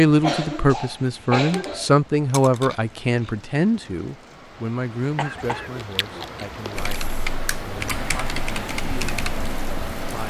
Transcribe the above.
little to the purpose, Miss Vernon. Something, however, I can pretend to. When my groom has dressed my horse, I can ride.